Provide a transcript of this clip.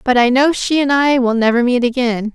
but I know she and I will never meet again.